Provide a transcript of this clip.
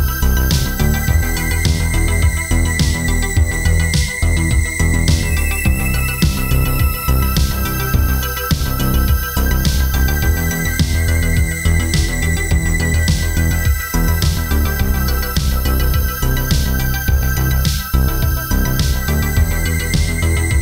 (no speech)